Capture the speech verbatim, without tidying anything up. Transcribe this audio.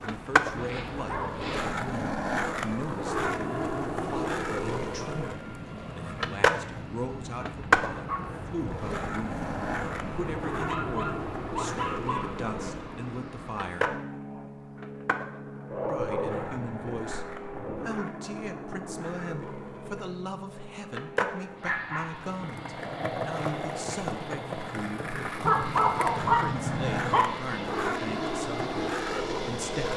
the first ray of light, he noticed that the little flower began to tremble, and at last rose out of the pod, flew about the room, put everything in order, swept away the dust, and lit the fire. Cried in a human voice, "Oh dear, Prince Milan, for the love of heaven, give me back my garment. I will be so grateful for you." The prince lay on the garment and thanked the sun, and stepped